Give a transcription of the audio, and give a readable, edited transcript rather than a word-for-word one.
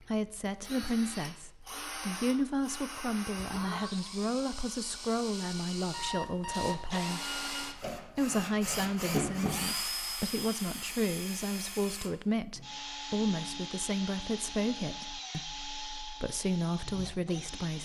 I had said to the princess, "The universe will crumble and the heavens roll up as a scroll ere my love shall alter or pale." It was a high-sounding sentence, but it was not true, as I was forced to admit, almost with the same breath it spoke it. But soon after was released by his